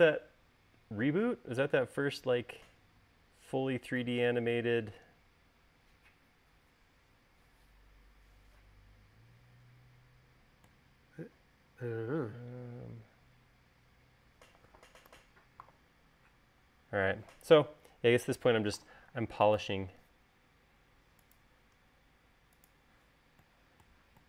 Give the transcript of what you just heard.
that Reboot? Is that first like fully 3D animated? I don't know. All right, so I guess at this point I'm polishing.